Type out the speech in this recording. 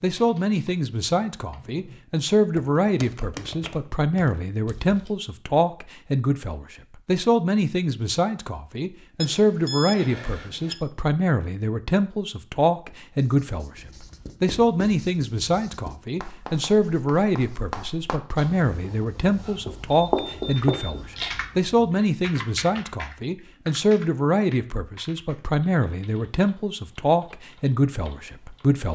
They sold many things besides coffee, and served a variety of purposes, but primarily they were temples of talk and good fellowship. They sold many things besides coffee, and served a variety of purposes, but primarily they were temples of talk and good fellowship. They sold many things besides coffee, and served a variety of purposes, but primarily they were temples of talk and good fellowship. They sold many things besides coffee, and served a variety of purposes, but primarily they were temples of talk and good fellowship.